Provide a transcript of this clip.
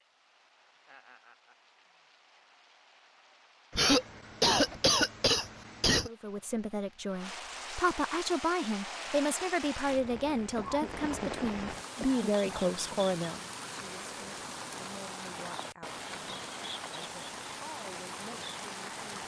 Over with sympathetic joy. Papa, I shall buy him. They must never be parted again till death comes between. Be very close, Coronel.